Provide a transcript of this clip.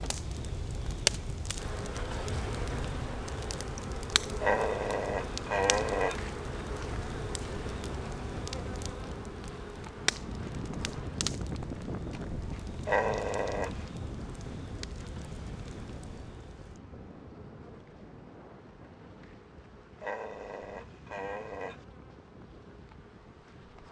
(no speech)